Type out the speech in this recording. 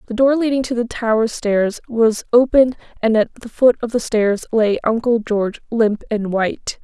The door leading to the tower stairs was open, and at the foot of the stairs lay Uncle George, limp and white.